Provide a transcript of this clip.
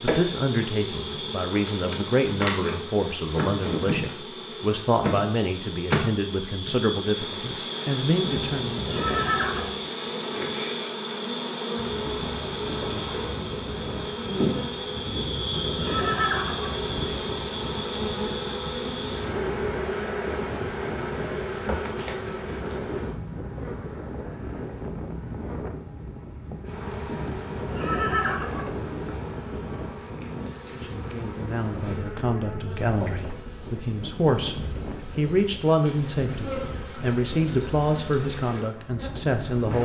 This undertaking, by reason of the great number and force of the London militia, was thought by many to be attended with considerable difficulties, as being determined renowned by their conduct and gallantry. The king's horse. He reached London in safety, and received applause for his conduct and success in the whole